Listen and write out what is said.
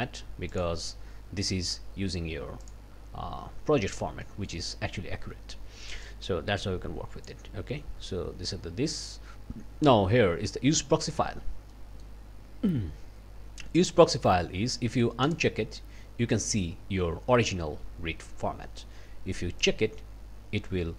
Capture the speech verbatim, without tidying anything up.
because this is using your uh, project format, which is actually accurate. So that's how you can work with it. Okay, so this is the this now here is the use proxy file. Use proxy file is, if you uncheck it, you can see your original read format. If you check it, it will